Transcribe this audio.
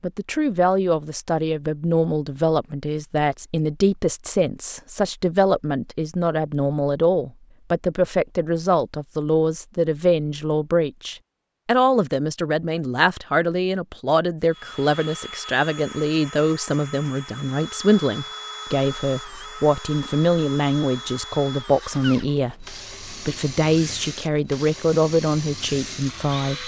But the true value of the study of abnormal development is that, in the deepest sense, such development is not abnormal at all, but the perfected result of the laws that avenge law breach. At all of them, Mr. Redmayne laughed heartily and applauded their cleverness extravagantly, though some of them were downright swindling. Gave her what in familiar language is called a box on the ear, but for days she carried the record of it on her cheek and thigh,